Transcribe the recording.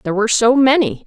There were so many.